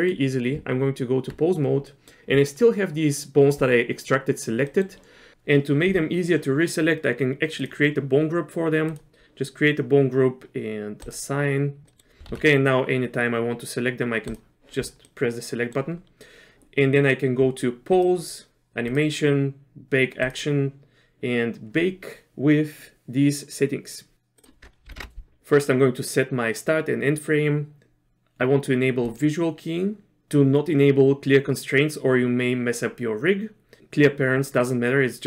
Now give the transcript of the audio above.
very easily. I'm going to go to pose mode, and I still have these bones that I extracted selected. And to make them easier to reselect, I can actually create a bone group for them. Just create a bone group and assign. Okay, and now anytime I want to select them, I can just press the select button. And then I can go to pose, animation, bake action, and bake with these settings. First, I'm going to set my start and end frame. I want to enable visual keying. Do not enable clear constraints or you may mess up your rig. Clear parents doesn't matter, it's